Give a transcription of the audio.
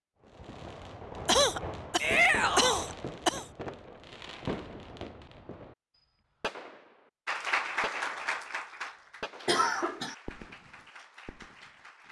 (no speech)